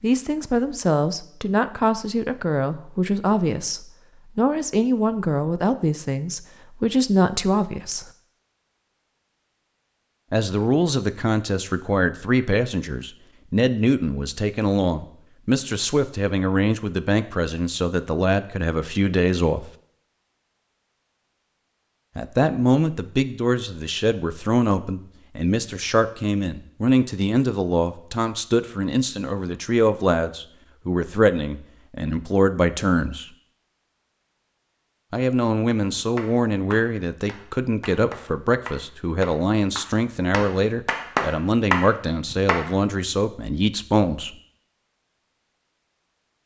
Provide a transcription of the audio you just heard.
These things by themselves do not constitute a girl, which was obvious, nor is any one girl without these things, which is not too obvious. As the rules of the contest required 3 passengers, Ned Newton was taken along, Mr. Swift having arranged with the bank president so that the lad could have a few days off. At that moment the big doors of the shed were thrown open, and Mr. Sharp came in. Running to the end of the loft, Tom stood for an instant over the trio of lads, who were threatening and implored by turns. I have known women so worn and weary that they couldn't get up for breakfast who had a lion's strength an hour later at a Monday markdown sale of laundry soap and Yeats bones.